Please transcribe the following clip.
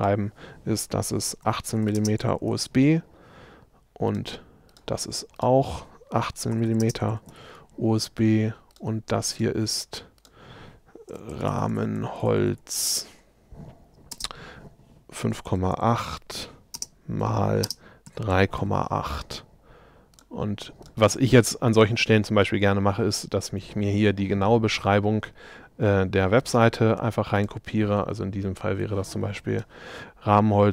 schreiben, ist, das ist 18 mm USB und das ist auch 18 mm USB und das hier ist Rahmenholz 5,8 mal 3,8. Und was ich jetzt an solchen Stellen zum Beispiel gerne mache, ist, dass ich mir hier die genaue Beschreibung der Webseite einfach reinkopiere. Also in diesem Fall wäre das zum Beispiel Rahmenholz